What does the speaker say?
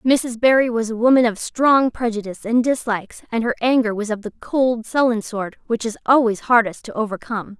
Mrs. Barry was a woman of strong prejudice and dislikes, and her anger was of the cold, sullen sort, which is always hardest to overcome.